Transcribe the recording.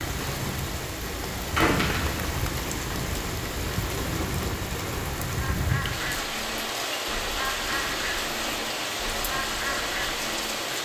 (no speech)